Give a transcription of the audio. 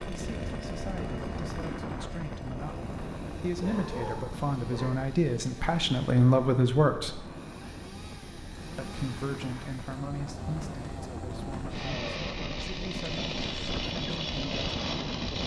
He seeks a society that dislikes constraint and monotony. He is an imitator, but fond of his own ideas and passionately in love with his works. That convergent and harmonious instincts of his former friends should be set up.